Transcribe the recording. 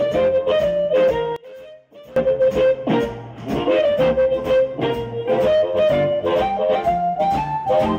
(no speech)